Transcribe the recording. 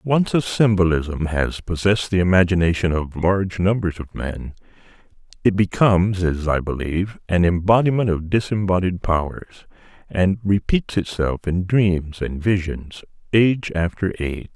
Once a symbolism has possessed the imagination of large numbers of men, it becomes, as I believe, an embodiment of disembodied powers, and repeats itself in dreams and visions, age after age.